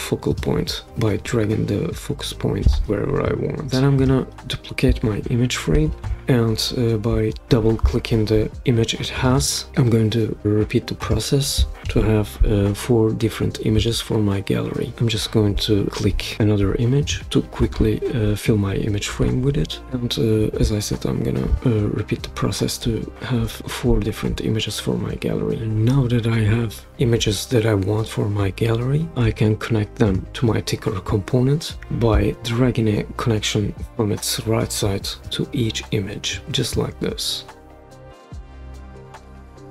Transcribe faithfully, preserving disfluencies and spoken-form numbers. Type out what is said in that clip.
focal point by dragging the focus point wherever I want. Then I'm gonna duplicate my image frame, and uh, by double clicking the image it has, I'm going to repeat the process to have uh, four different images for my gallery. I'm just going to click another image to quickly uh, fill my image frame with it, and uh, as I said, I'm gonna uh, repeat the process to have four different images for my gallery. And now that I have images that I want for my gallery, I can connect them to my ticker component by dragging a connection from its right side to each image, just like this.